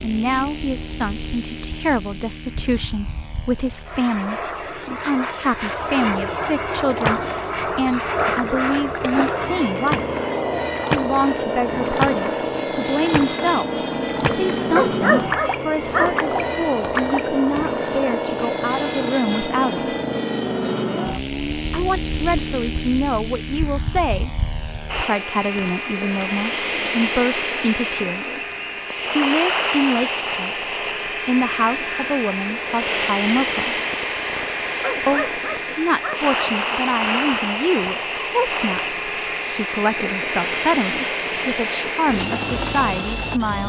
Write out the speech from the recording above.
and now he is sunk into terrible destitution, with his family, an unhappy family of sick children, and, I believe, an insane wife. He longed to beg her pardon, to blame himself, to say something, for his heart was full, and he could not bear to go out of the room without it. "I want dreadfully to know what you will say," cried Katerina Ivanovna, and burst into tears. "He lives in Lake Street, in the house of a woman called Kalomoko." "Oh, not fortunate that I am losing you, of course not!" She collected herself suddenly, with a charming society smile.